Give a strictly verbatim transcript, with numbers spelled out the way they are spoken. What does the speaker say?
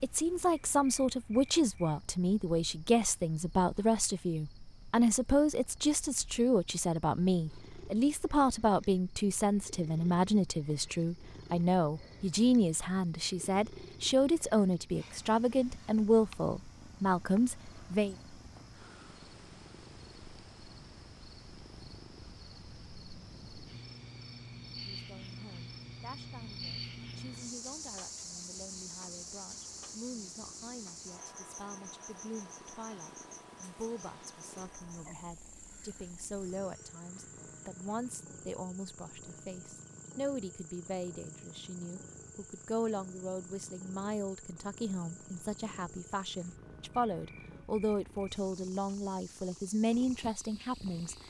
It seems like some sort of witch's work to me, the way she guessed things about the rest of you. And I suppose it's just as true what she said about me. At least the part about being too sensitive and imaginative is true. I know. Eugenia's hand, she said, showed its owner to be extravagant and willful. Malcolm's, vain. He was going home, dashed down the road, choosing his own direction on the lonely highway branch. The moon was not high enough yet to dispel much of the gloom of the twilight, and bullbats were circling overhead, dipping so low at times that once they almost brushed her face. Nobody could be very dangerous, she knew, who could go along the road whistling My Old Kentucky Home in such a happy fashion, which followed, although it foretold a long life full of as many interesting happenings